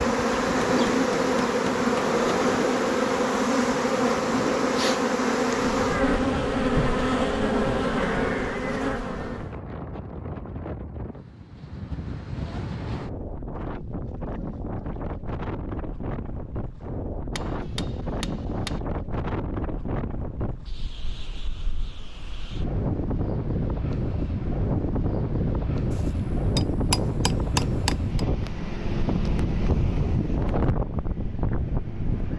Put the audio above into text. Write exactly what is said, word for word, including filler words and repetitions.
(no speech)